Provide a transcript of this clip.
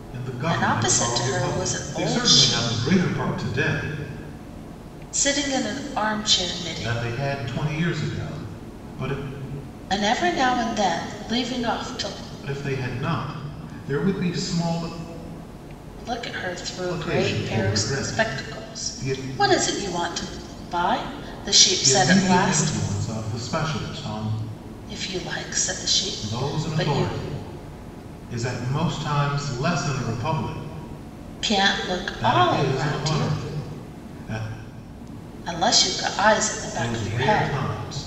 And opposite to her was an old sheep, have the greater part today, sitting in an armchair knitting, that they had 20 years ago. And every now and then leaving off to... But if they had not, there would be small... Look at her through a great pair of spectacles. What is it you want to buy? The sheep said at last. Of the specialist on... If you like, said the sheep. Those in authority is at most times less than a republic. Can't look all around you. Unless you've got eyes in the back of your head.